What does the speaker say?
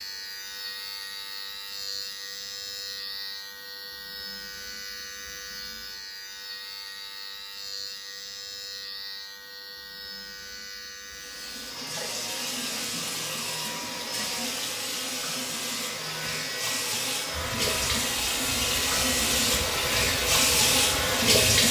(no speech)